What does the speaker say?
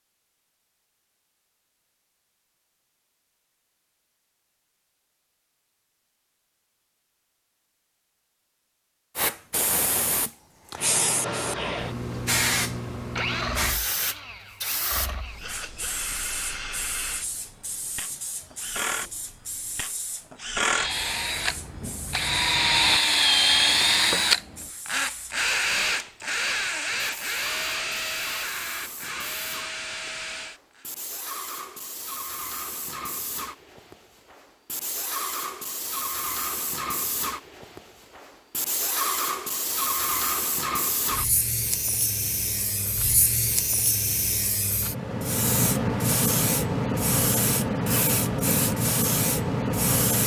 (no speech)